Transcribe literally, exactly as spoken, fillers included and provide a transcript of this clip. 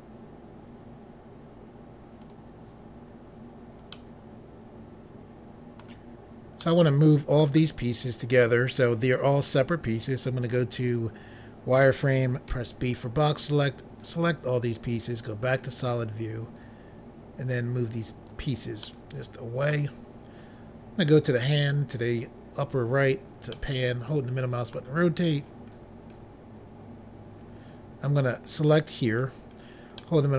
So I want to move all of these pieces together. So they're all separate pieces. So I'm going to go to wireframe, press B for box select, select all these pieces, go back to solid view, and then move these pieces just away. I'm going to go to the hand, to the upper right, to pan, holding the middle mouse button, rotate. I'm going to select here, hold the middle